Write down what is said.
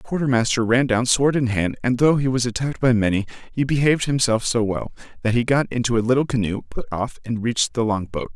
Quartermaster ran down sword in hand, and though he was attacked by many, he behaved himself so well that he got into a little canoe, put off, and reached the longboat.